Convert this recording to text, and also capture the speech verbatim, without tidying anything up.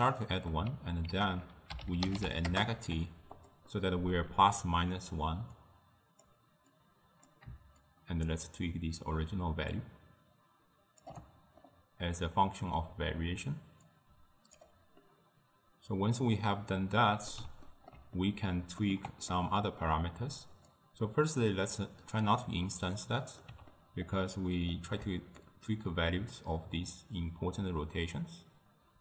start to add one, and then we use a negative so that we are plus minus one. And let's tweak this original value as a function of variation. So once we have done that, we can tweak some other parameters. So firstly, let's try not to instance that, because we try to tweak the values of these important rotations.